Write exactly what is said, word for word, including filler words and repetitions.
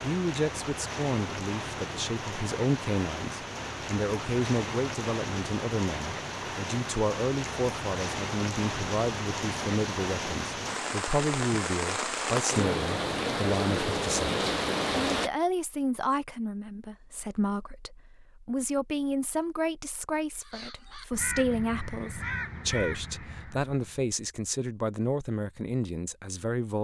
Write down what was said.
He rejects with scorn the belief that the shape of his own canines and their occasional great development in other men are due to our early forefathers having been provided with these formidable weapons, will probably reveal, by sneering, the line of his descent. "One of the earliest things I can remember," said Margaret, "was your being in some great disgrace, Fred, for stealing apples." Cherished, that on the face is considered by the North American Indians as very vulgar.